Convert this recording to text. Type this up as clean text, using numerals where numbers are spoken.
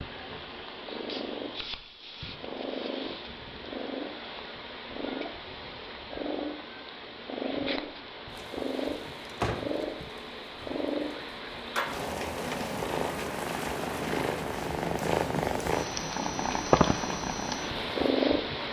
(no speech)